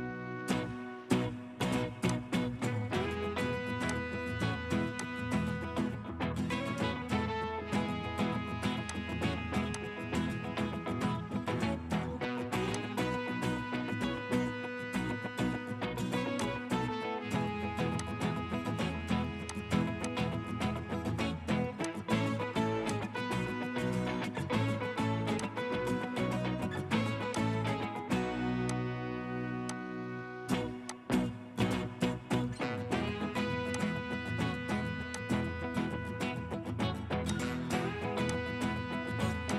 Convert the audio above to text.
(no speech)